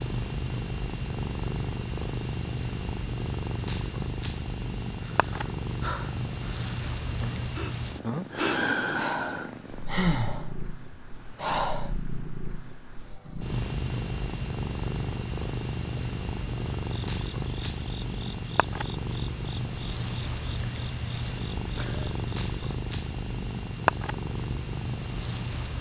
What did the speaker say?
(no speech)